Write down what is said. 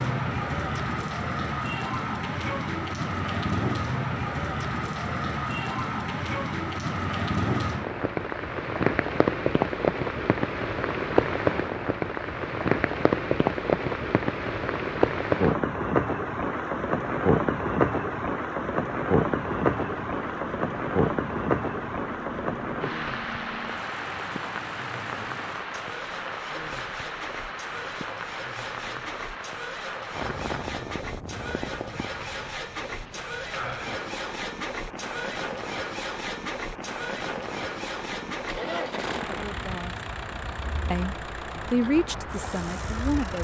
They reached the summit of one of those